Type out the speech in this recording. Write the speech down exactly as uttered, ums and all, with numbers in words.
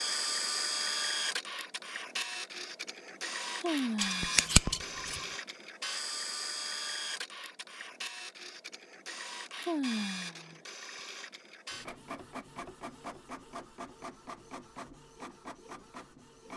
(no speech)